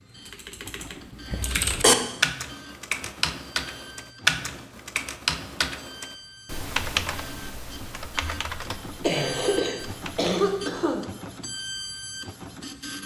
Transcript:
(no speech)